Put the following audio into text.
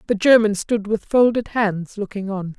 The German stood with folded hands, looking on.